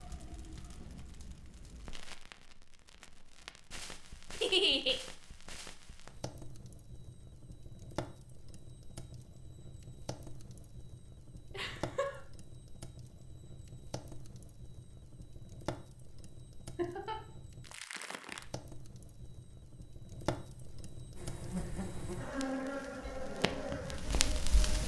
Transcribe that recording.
(no speech)